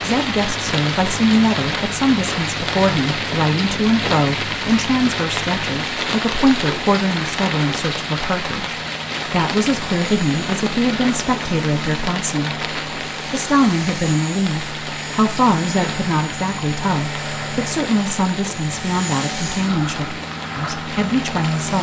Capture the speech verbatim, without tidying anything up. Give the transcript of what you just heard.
Zeb guessed so by seeing another at some distance before him, riding to and fro in transverse stretches, like a pointer quartering the stubble in search of a partridge. That was as clear to him as if he had been a spectator at their crossing. The stallion had been in the lead. How far, Zeb could not exactly tell, but certainly some distance beyond that of companionship. At Beach by himself,